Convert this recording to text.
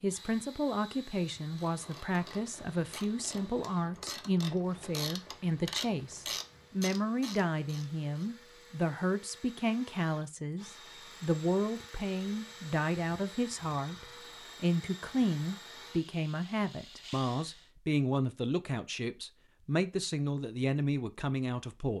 His principal occupation was the practice of a few simple arts in warfare and the chase. Memory died in him, the hurts became calluses, the world pain died out of his heart, and to cling became a habit. Mars, being one of the lookout ships, made the signal that the enemy were coming out of port.